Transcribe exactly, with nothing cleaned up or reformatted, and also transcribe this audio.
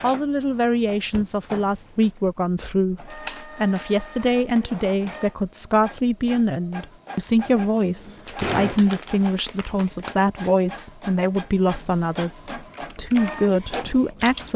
All the little variations of the last week were gone through, and of yesterday and today there could scarcely be an end. You sing your voice, but I can distinguish the tones of that voice, and they would be lost on others. Too good, too excellent